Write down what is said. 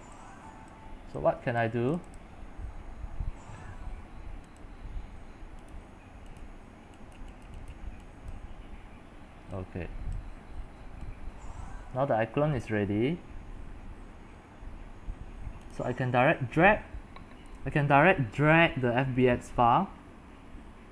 So what can I do? Okay. Now the iClone is ready. So I can direct drag the FBX file